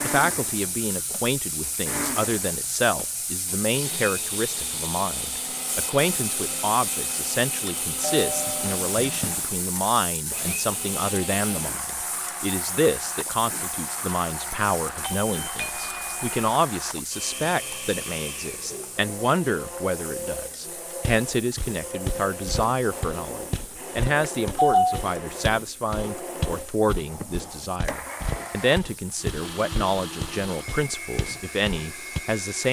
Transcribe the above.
The faculty of being acquainted with things other than itself is the main characteristic of a mind. Acquaintance with objects essentially consists in a relation between the mind and something other than the mind. It is this that constitutes the mind's power of knowing things. We can obviously suspect that it may exist, and wonder whether it does. Hence it is connected with our desire for knowledge, and has the importance of either satisfying or thwarting this desire. And then to consider what knowledge of general principles, if any, has the same